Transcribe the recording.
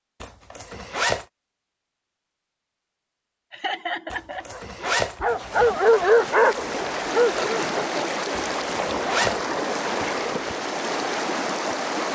(no speech)